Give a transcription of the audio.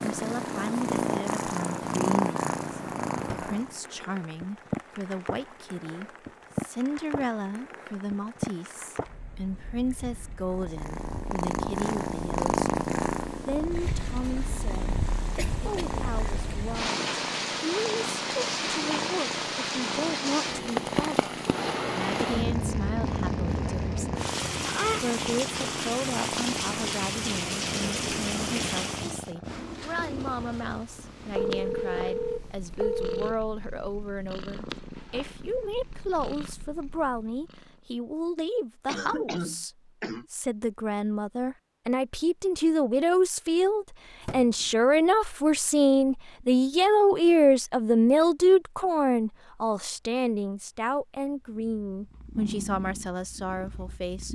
Priscilla finally decided upon 3 names: Prince Charming for the white kitty, Cinderella for the Maltese, and Princess Golden for the kitty with the yellow string. Then Tommy said, "Oh, Al was right. We must stick to the work if we don't want to be bothered." Raggedy Ann smiled happily to herself. Bert had curled up on top of Raggedy Ann and was crying herself to sleep. "Run, Mama Mouse!" Raggedy Ann cried as Boots whirled her over and over. "If you make clothes for the brownie, he will leave the house," said the grandmother. And I peeped into the widow's field, and sure enough were seen the yellow ears of the mildewed corn, all standing stout and green. When she saw Marcella's sorrowful face,